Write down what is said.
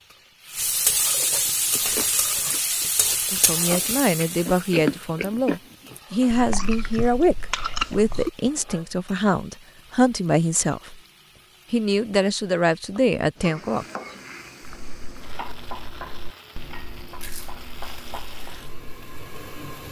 Du told me at 9, het är barrière de Fontainebleau. He has been here a week, with the instinct of a hound, hunting by himself. He knew that I should arrive today at 10 o'clock.